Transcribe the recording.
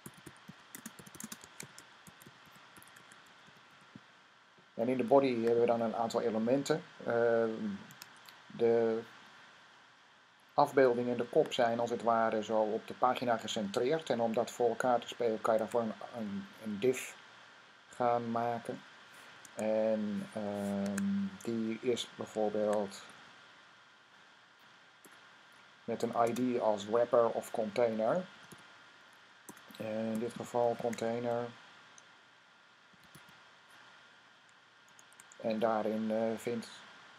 En in de body hebben we dan een aantal elementen. De afbeelding en de kop zijn als het ware zo op de pagina gecentreerd. En om dat voor elkaar te spelen kan je daarvoor een div gaan maken. En die is bijvoorbeeld met een ID als wrapper of container. In dit geval container. En daarin vindt